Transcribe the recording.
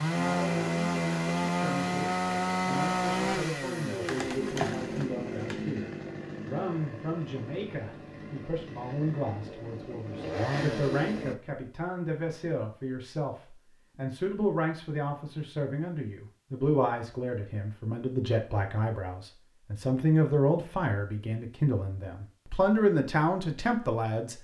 From Jamaica, you pushed ball and glass towards Wolvers with the rank of Capitaine de Vaisseau for yourself, and suitable ranks for the officers serving under you. The blue eyes glared at him from under the jet-black eyebrows, and something of their old fire began to kindle in them. Plunder in the town to tempt the lads,